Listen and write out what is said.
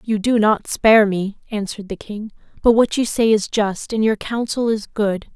"You do not spare me," answered the king, "but what you say is just, and your counsel is good.